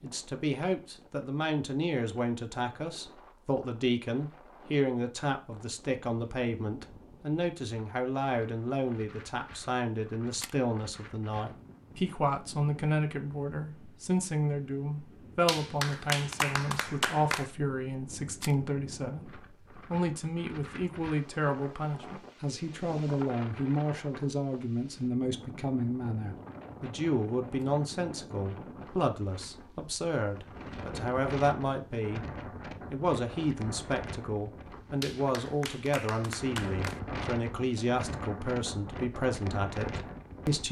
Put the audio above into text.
"It's to be hoped that the mountaineers won't attack us," thought the deacon, hearing the tap of the stick on the pavement, and noticing how loud and lonely the tap sounded in the stillness of the night. Pequots on the Connecticut border, sensing their doom, fell upon the tiny settlements with awful fury in 1637, only to meet with equally terrible punishment. As he travelled along, he marshalled his arguments in the most becoming manner. The duel would be nonsensical, bloodless, absurd, but however that might be, it was a heathen spectacle, and it was altogether unseemly for an ecclesiastical person to be present at it. His